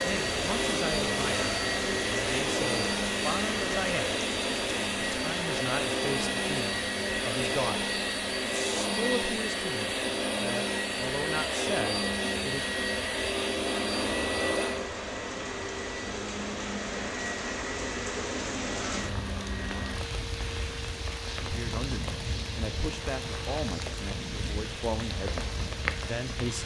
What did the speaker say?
And much as I admire and so fond as I am, time has not effaced the feeling of his daughter. It still appears to me that, although not said, it is... She peered under me, and I pushed back with all my strength to avoid falling headlong. Then, hastily